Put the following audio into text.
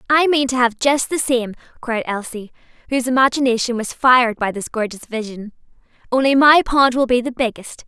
"I mean to have just the same," cried Elsie, whose imagination was fired by this gorgeous vision. "Only my pond will be the biggest,